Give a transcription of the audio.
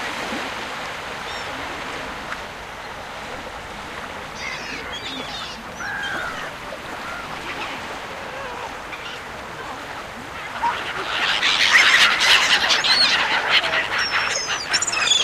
(no speech)